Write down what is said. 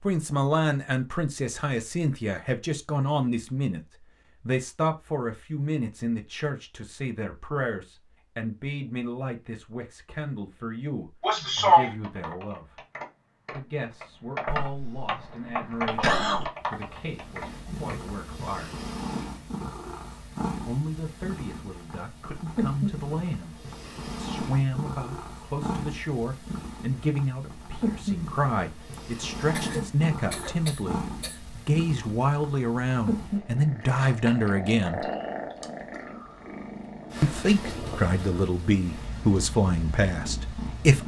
Prince Milan and Princess Hyacinthia have just gone on this minute. They stopped for a few minutes in the church to say their prayers and bade me light this wax candle for you. What's the song? And give you their love. The guests were all lost in admiration, for the cake was quite a work of art. Only the 30th little duck couldn't come to the land. It swam about close to the shore, and giving out a piercing cry, it stretched its neck up timidly, gazed wildly around, and then dived under again. "Think," cried the little bee, who was flying past, "if